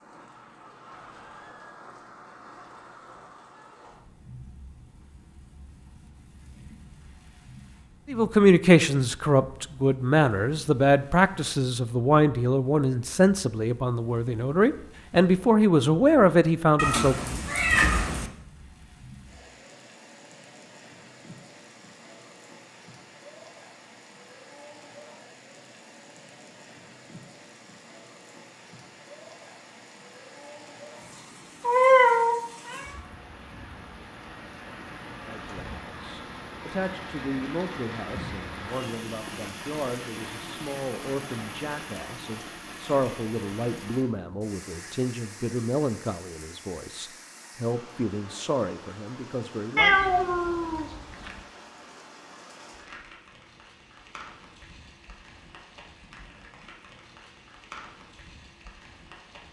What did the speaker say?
Evil communications corrupt good manners, the bad practices of the wine dealer won insensibly upon the worthy notary, and before he was aware of it, he found himself attached to the Moultrie house, and wandering about the backyard, there was a small orphan jackass, a sorrowful little light blue mammal with a tinge of bitter melancholy in his voice, helped feeling sorry for him because very likely